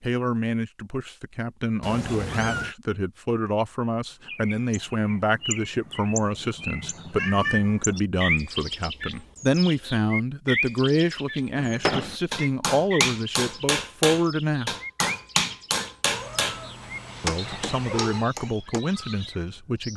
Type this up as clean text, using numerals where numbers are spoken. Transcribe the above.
Taylor managed to push the captain onto a hatch that had floated off from us, and then they swam back to the ship for more assistance, but nothing could be done for the captain. Then we found that the grayish-looking ash was sifting all over the ship, both forward and aft. Some of the remarkable coincidences which